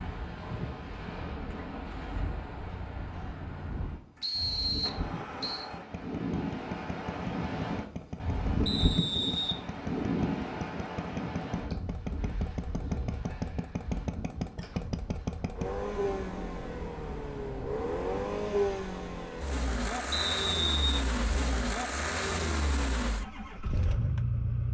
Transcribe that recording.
(no speech)